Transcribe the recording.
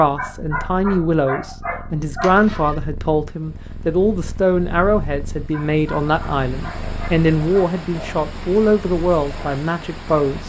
grass and tiny willows, and his grandfather had told him that all the stone arrowheads had been made on that island, and in war had been shot all over the world by magic bows.